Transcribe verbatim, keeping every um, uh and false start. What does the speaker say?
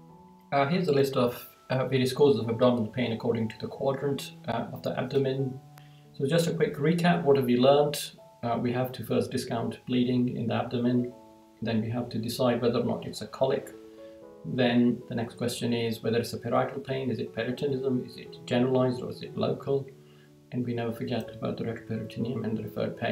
Uh, here's a list of uh, various causes of abdominal pain according to the quadrant uh, of the abdomen. So just a quick recap, what have we learned? Uh, we have to first discount bleeding in the abdomen, then we have to decide whether or not it's a colic. Then the next question is whether it's a parietal pain, is it peritonism, is it generalized or is it local? And we never forget about the retroperitoneum and the referred pain.